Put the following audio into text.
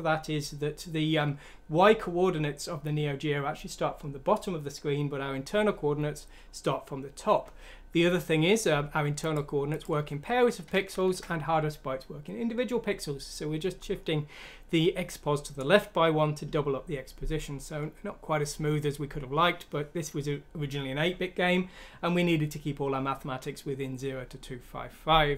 that is that the y coordinates of the Neo Geo actually start from the bottom of the screen, but our internal coordinates start from the top. The other thing is our internal coordinates work in pairs of pixels and hardware sprites work in individual pixels. So we're just shifting the XPOS to the left by 1 to double up the X position. So not quite as smooth as we could have liked, but this was originally an 8-bit game and we needed to keep all our mathematics within 0 to 255.